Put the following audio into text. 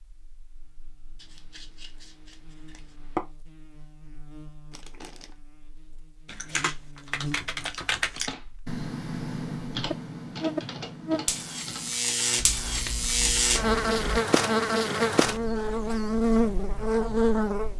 (no speech)